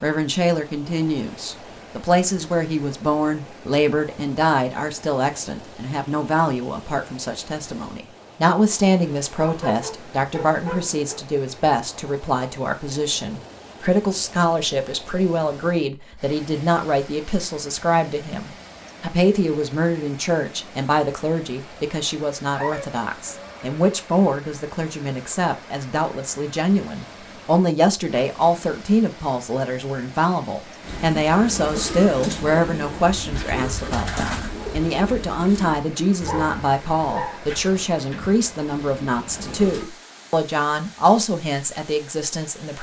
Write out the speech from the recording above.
Reverend Shaler continues, "The places where he was born, labored, and died are still extant and have no value apart from such testimony." Notwithstanding this protest, Dr. Barton proceeds to do his best to reply to our position. Critical scholarship is pretty well agreed that he did not write the epistles ascribed to him. Hypatia was murdered in church and by the clergy because she was not Orthodox, and which 4 does the clergyman accept as doubtlessly genuine? Only yesterday all 13 of Paul's letters were infallible, and they are so still wherever no questions are asked about them. In the effort to untie the Jesus knot by Paul, the church has increased the number of knots to 2. John also hints at the existence in the